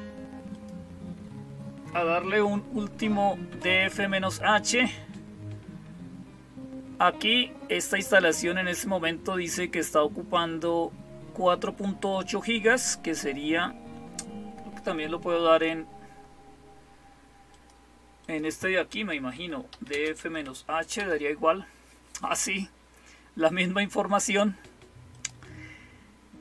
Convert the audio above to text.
a darle un último df-h. Aquí esta instalación en este momento dice que está ocupando 4.8 gigas, que sería, creo que también lo puedo dar en este de aquí, me imagino, df-h, daría igual, así, la misma información.